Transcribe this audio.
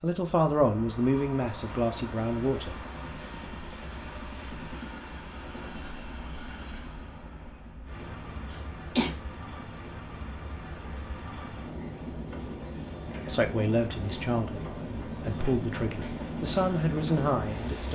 A little farther on was the moving mass of glassy brown water. Segway learnt in his childhood and pulled the trigger. The sun had risen high and its